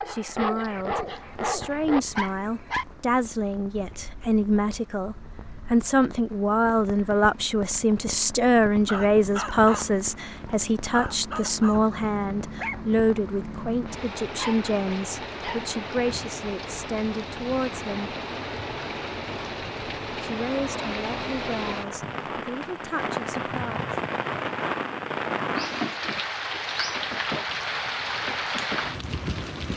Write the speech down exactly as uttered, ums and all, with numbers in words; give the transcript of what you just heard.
She smiled, a strange smile, dazzling yet enigmatical, and something wild and voluptuous seemed to stir in Gervaise's pulses as he touched the small hand loaded with quaint Egyptian gems, which she graciously extended towards him. She raised her lovely brows with a little touch of surprise.